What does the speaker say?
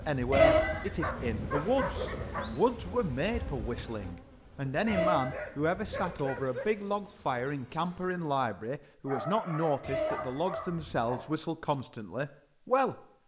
anywhere, it is in the woods. Woods were made for whistling, and any man who ever sat over a big log fire in camp or in library who has not noticed that the logs themselves whistle constantly, well,